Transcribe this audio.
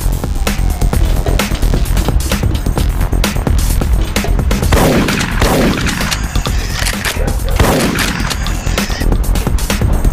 (no speech)